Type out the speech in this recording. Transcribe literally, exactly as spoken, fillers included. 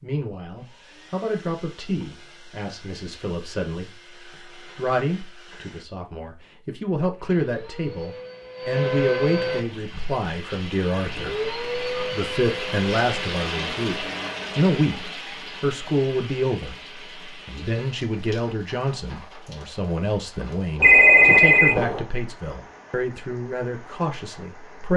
"Meanwhile, how about a drop of tea?" asked Missus Phillips suddenly. "Roddy," to the sophomore, "if you will help clear that table," and we await a reply from dear Arthur, the fifth and last of our little group. In a week, her school would be over, and then she would get Elder Johnson, or someone else than Wayne, to take her back to Patesville, carried through rather cautiously,